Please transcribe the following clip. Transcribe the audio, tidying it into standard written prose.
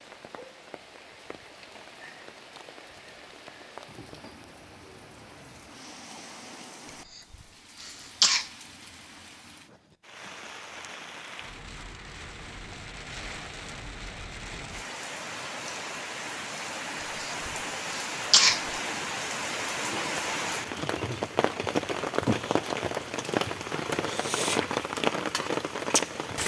(no speech)